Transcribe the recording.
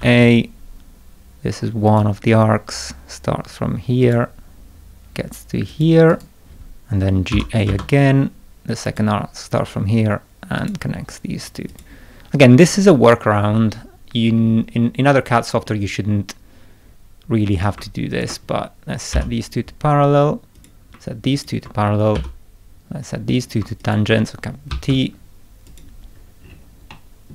A. This is one of the arcs, starts from here, gets to here, and then GA again. The second arc starts from here and connects these two. Again, this is a workaround. In other CAD software, you shouldn't really have to do this, but let's set these two to parallel, set these two to parallel, let's set these two to tangent, so capital T.